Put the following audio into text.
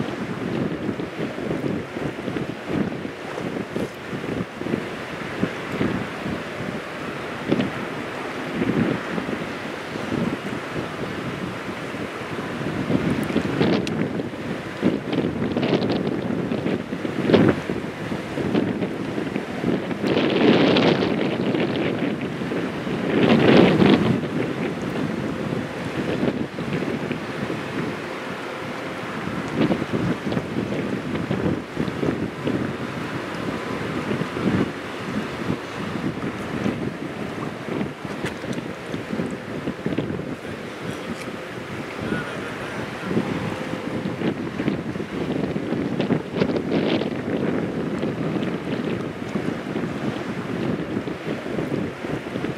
(no speech)